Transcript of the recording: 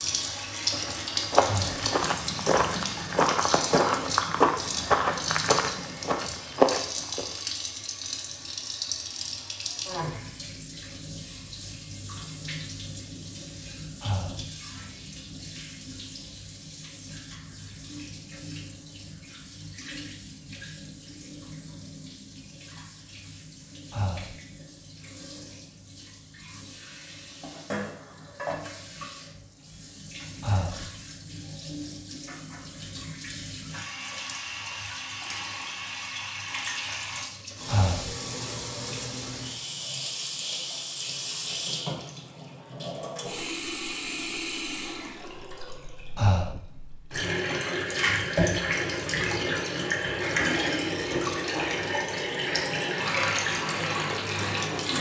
(no speech)